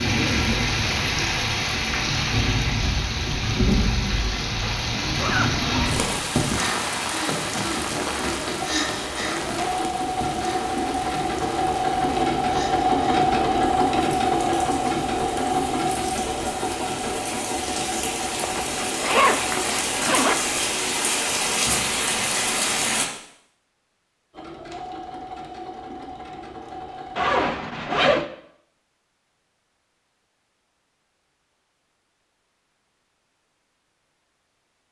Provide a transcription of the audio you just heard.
(no speech)